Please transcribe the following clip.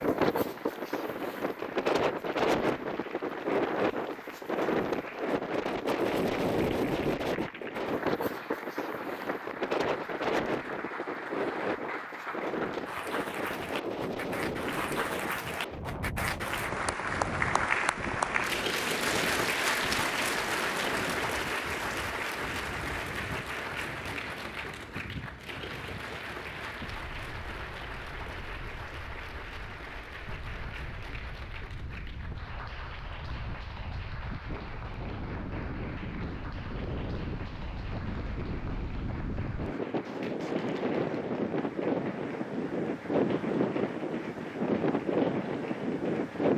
(no speech)